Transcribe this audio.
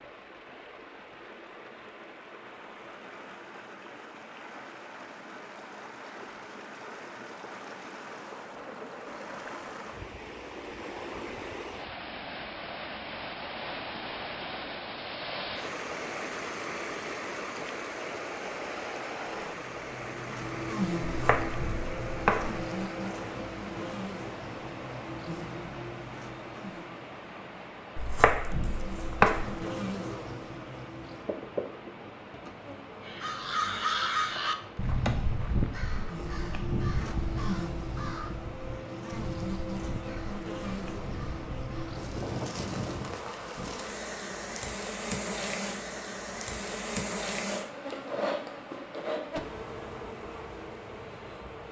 (no speech)